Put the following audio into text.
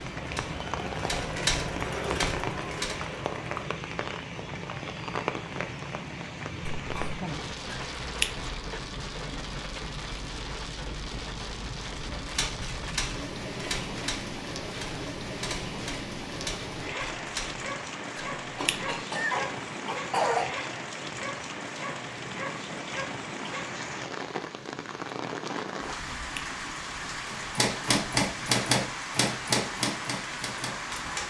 (no speech)